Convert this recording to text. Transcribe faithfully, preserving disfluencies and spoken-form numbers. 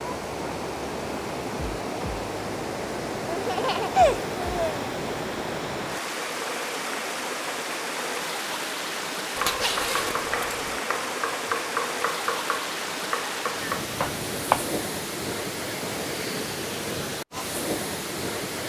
(no speech)